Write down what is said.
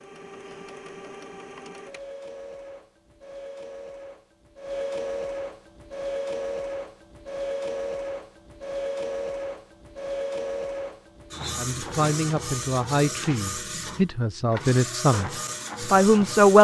And climbing up into a high tree, hid herself in its summit. By whom so well